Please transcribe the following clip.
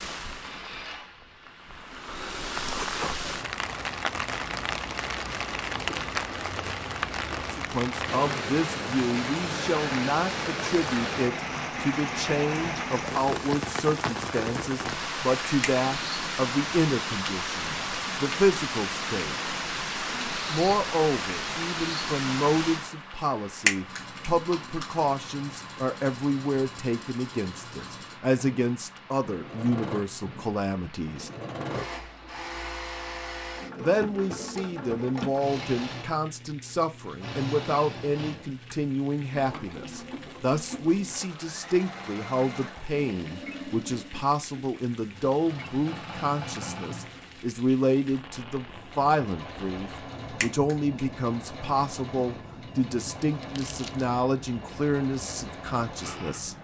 Of this view, we shall not attribute it to the change of outward circumstances, but to that of the inner condition, the physical state. Moreover, even from motives of policy, public precautions are everywhere taken against it, as against other universal calamities. Then we see them involved in constant suffering and without any continuing happiness. Thus we see distinctly how the pain which is possible in the dull brute consciousness is related to the violent grief which only becomes possible through distinctness of knowledge and clearness of consciousness.